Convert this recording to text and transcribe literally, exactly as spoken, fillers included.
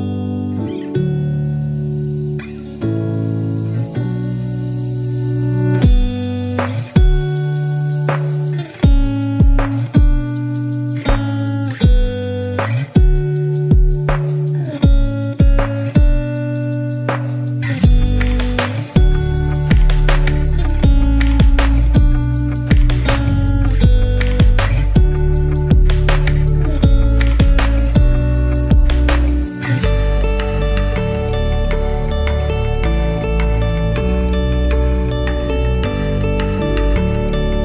(no speech)